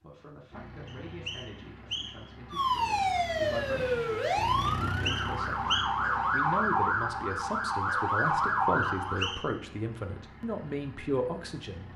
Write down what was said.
but from the fact that radiant energy has been transmitted through vibration into a second. We know that it must be a substance with elastic qualities that approach the infinite. Not mean pure oxygen.